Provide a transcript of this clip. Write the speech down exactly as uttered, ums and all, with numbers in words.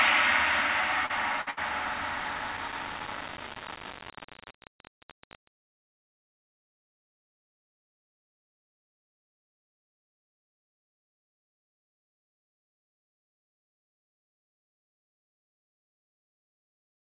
(no speech)